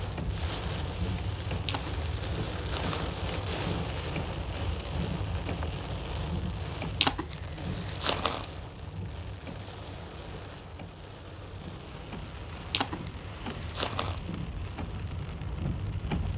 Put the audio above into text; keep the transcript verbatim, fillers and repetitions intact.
(no speech)